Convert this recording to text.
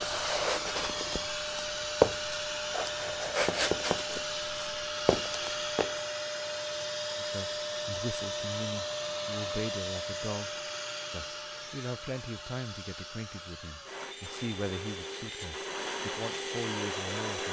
And whistled to Minnie, who obeyed her like a dog. But we'll have plenty of time to get acquainted with him and see whether he would suit her. If once 4 years and more